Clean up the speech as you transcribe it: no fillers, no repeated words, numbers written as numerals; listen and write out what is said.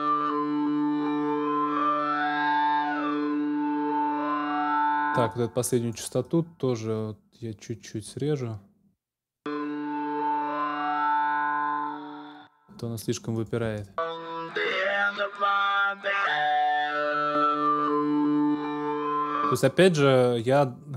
Так, вот эту последнюю частоту тоже вот я чуть-чуть срежу. То она слишком выпирает. То есть, опять же, я